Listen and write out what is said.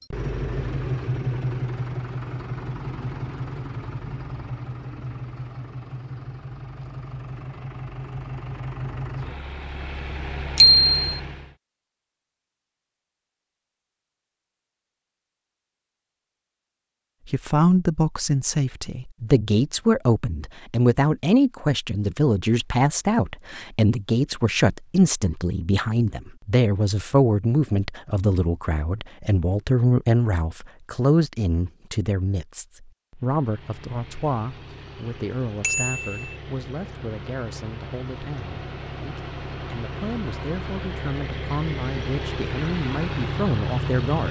He found the box in safety. The gates were opened, and without any question the villagers passed out, and the gates were shut instantly behind them. There was a forward movement of the little crowd, and Walter and Ralph closed in to their midst. Robert of Artois, with the Earl of Stafford, was left with a garrison to hold the town, and the plan was therefore determined upon by which the enemy might be thrown off their guard.